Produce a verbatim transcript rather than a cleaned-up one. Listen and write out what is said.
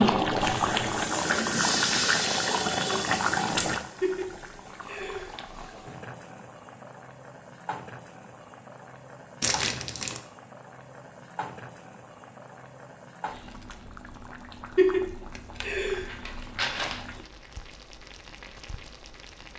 (no speech)